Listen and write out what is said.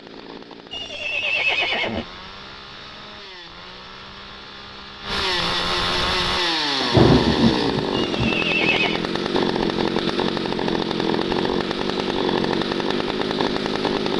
(no speech)